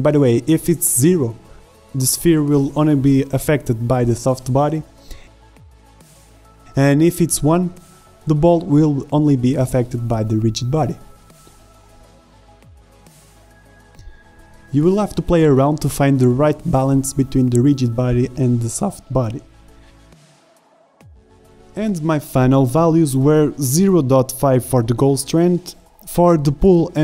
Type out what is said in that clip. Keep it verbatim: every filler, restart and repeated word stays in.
By the way, if it's zero, the sphere will only be affected by the soft body, and if it's one, the ball will only be affected by the rigid body. You will have to play around to find the right balance between the rigid body and the soft body. And my final values were zero point five for the goal strength, for the pull and